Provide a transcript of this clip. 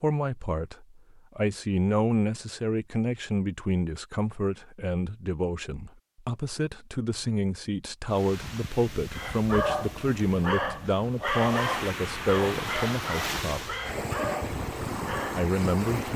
For my part, I see no necessary connection between discomfort and devotion. Opposite to the singing seats towered the pulpit, from which the clergyman looked down upon us like a sparrow upon the housetop. I remember